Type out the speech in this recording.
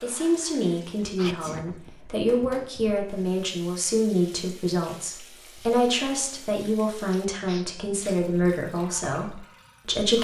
It seems to me, continued Holland, that your work here at the mansion will soon lead to results, and I trust that you will find time to consider the murder also.